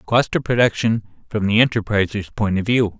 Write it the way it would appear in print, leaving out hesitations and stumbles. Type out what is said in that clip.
Cost of production from the enterpriser's point of view.